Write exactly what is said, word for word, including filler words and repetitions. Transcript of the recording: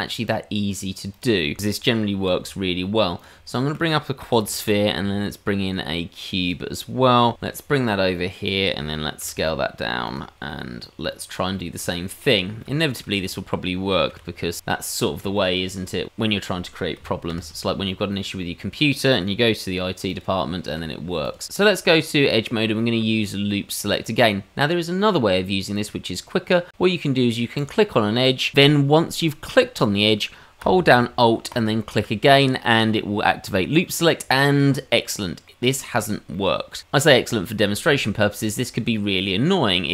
actually that easy to do, because this generally works really well. So I'm going to bring up a quad sphere, and then let's bring in a cube as well. Let's bring that over here, and then let's scale that down, and let's try and do the same thing. Inevitably this will probably work, because that's sort of the way, isn't it, when you're trying to create problems. It's like when you've got an issue with your computer and you go to the I T department and then it works. So let's go to edge mode, and we're going to use loop select again. Now there is another way of using this which is quicker. What you can do is you can click on an edge, then once you've clicked on the edge, hold down Alt and then click again, and it will activate loop select, and excellent. This hasn't worked. I say excellent for demonstration purposes. This could be really annoying